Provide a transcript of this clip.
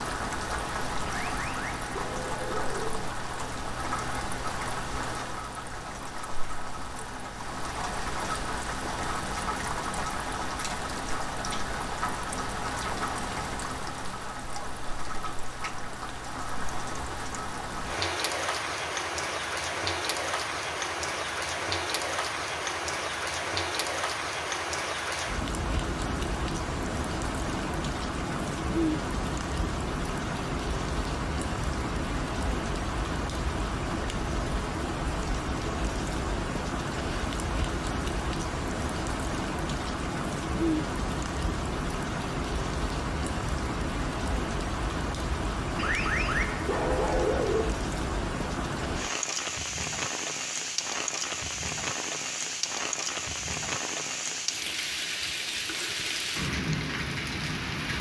(no speech)